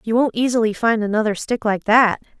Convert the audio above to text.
You won't easily find another stick like that.